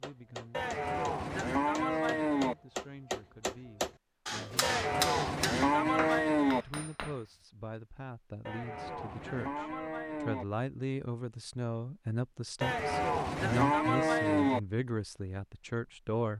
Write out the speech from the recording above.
We began the stranger could be between the posts by the path that leads to the church. Tread lightly over the snow and up the steps, and knock hastily and vigorously at the church door.